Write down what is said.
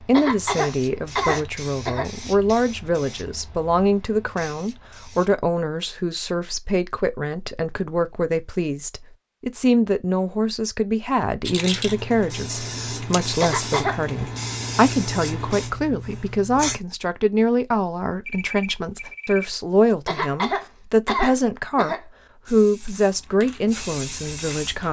In the vicinity of Bogucharovo were large villages belonging to the crown or to owners whose serfs paid quit rent and could work where they pleased. It seemed that no horses could be had even for the carriages, much less for the carting. I can tell you quite clearly because I constructed nearly all our entrenchments. Serfs loyal to him, that the peasant Karp, who possessed great influence in the village